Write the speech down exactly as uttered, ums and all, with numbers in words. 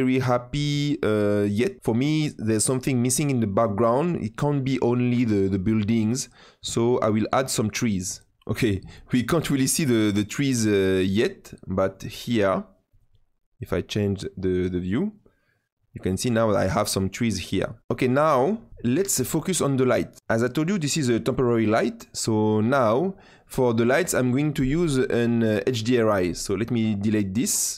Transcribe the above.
very happy uh, yet. For me, there's something missing in the background. It can't be only the, the buildings, so I will add some trees. Okay, we can't really see the, the trees uh, yet, but here, if I change the, the view, you can see now that I have some trees here. Okay, now let's focus on the light. As I told you, this is a temporary light. So now for the lights, I'm going to use an uh, H D R I. So let me delete this.